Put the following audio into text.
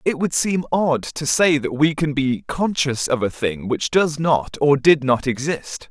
It would seem odd to say that we can be conscious of a thing which does not or did not exist.